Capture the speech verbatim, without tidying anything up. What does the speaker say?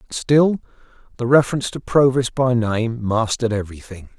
Still, the reference to Provis by name mastered everything.